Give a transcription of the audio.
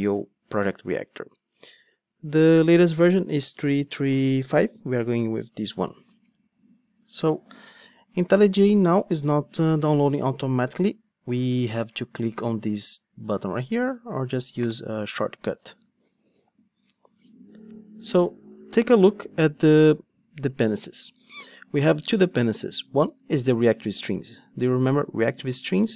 your product reactor. The latest version is 3.3.5. we are going with this one. So IntelliJ now is not downloading automatically. We have to click on this button right here, or just use a shortcut. So take a look at the dependencies. We have two dependencies. One is the reactive strings. Do you remember reactive strings?